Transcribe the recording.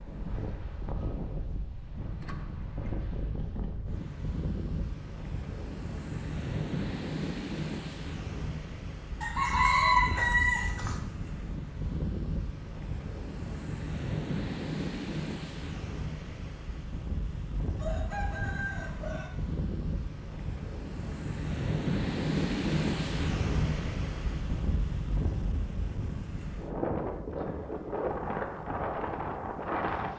(no speech)